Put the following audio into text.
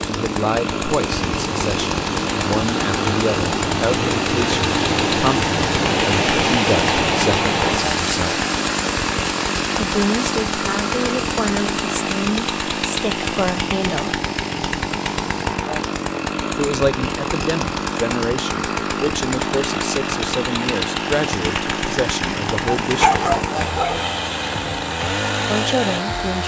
It lied twice in succession, one after the other, without hesitation, promptly, and with certain depth of sacrifice to himself. The beam stood proudly in the corner with a slim stick for a handle. It was like an epidemic generation, which in the course of 6 or 7 years gradually took possession of the whole district. 4 children, who in